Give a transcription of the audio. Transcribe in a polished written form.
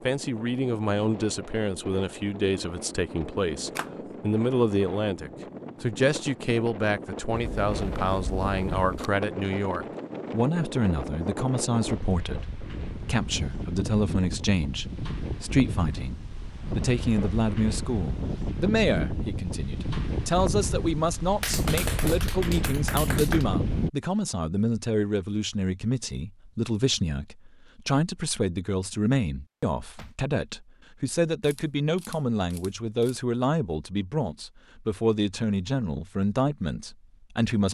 Fancy reading of my own disappearance within a few days of its taking place, in the middle of the Atlantic. Suggest you cable back the 20,000 pounds lying our credit New York. One after another, the commissars reported. Capture of the telephone exchange, street fighting, the taking of the Vladimir school. The mayor, he continued, tells us that we must not make political meetings out of the Duma. The commissar of the Military Revolutionary Committee, Little Vishniak, tried to persuade the girls to remain. Cadet, who said that there could be no common language with those who were liable to be brought before the Attorney General for indictment, and who must